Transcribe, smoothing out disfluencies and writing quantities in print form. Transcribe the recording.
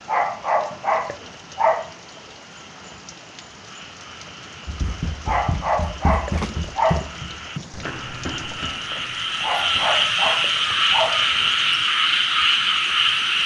(no speech)